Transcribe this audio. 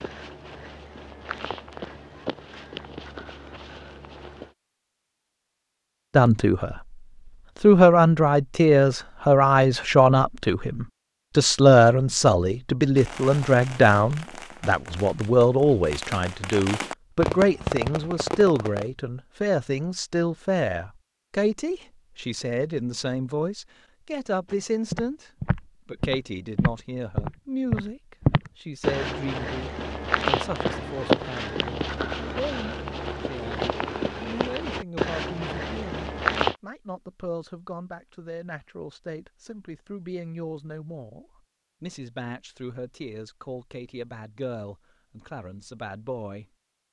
Done to her. Through her undried tears, her eyes shone up to him. To slur and sully, to belittle and drag down, that was what the world always tried to do. But great things were still great, and fair things still fair. "Katy," she said in the same voice, "get up this instant." But Katy did not hear her. "Music," she said dreamily, and such is the force of habit. Anything about music here. Might not the pearls have gone back to their natural state simply through being yours no more? Mrs. Batch, through her tears, called Katy a bad girl, and Clarence a bad boy.